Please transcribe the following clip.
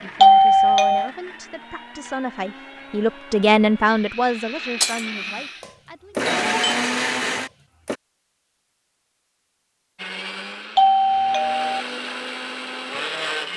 Before he saw an elephant that practised on a fife, he looked again and found it was a letter from his wife.